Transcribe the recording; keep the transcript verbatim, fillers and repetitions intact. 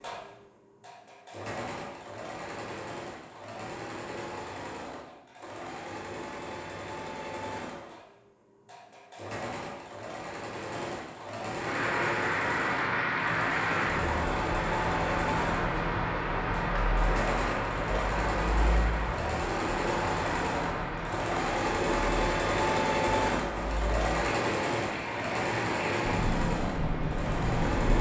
(no speech)